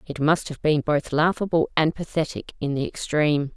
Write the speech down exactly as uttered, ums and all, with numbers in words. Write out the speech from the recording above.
It must have been both laughable and pathetic in the extreme.